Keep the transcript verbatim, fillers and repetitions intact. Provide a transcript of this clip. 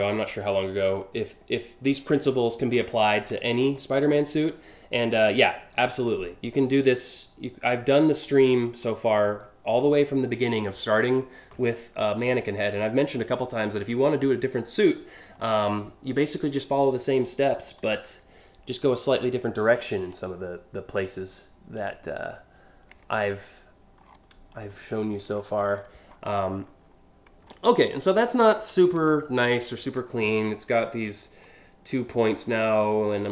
I'm not sure how long ago, if, if these principles can be applied to any Spider-Man suit. And uh, yeah, absolutely. You can do this. You, I've done the stream so far all the way from the beginning of starting with a mannequin head. And I've mentioned a couple times that if you want to do a different suit, um, you basically just follow the same steps, but just go a slightly different direction in some of the, the places that uh, I've, I've shown you so far. Um, okay, and so that's not super nice or super clean. It's got these two points now, and I'm